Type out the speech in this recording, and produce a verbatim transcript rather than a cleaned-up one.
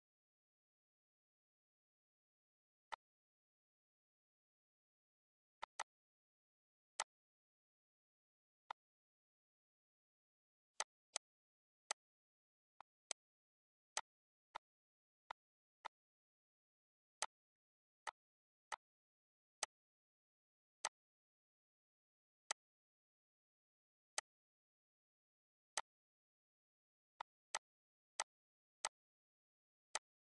(no speech)